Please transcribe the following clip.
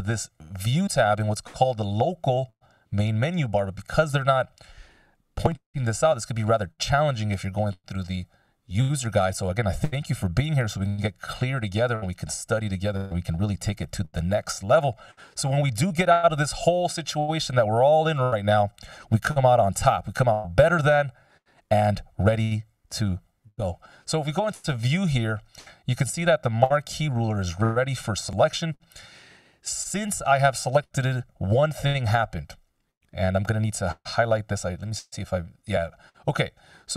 this view tab in what's called the local main menu bar. But because they're not pointing this out, this could be rather challenging if you're going through the user guide. So again, I thank you for being here so we can get clear together and we can study together and we can really take it to the next level. So when we do get out of this whole situation that we're all in right now, we come out on top. We come out better than and ready to go. So if we go into view here, you can see that the marquee ruler is ready for selection. Since I have selected it, one thing happened. And I'm going to need to highlight this. Let me see if yeah. Okay. So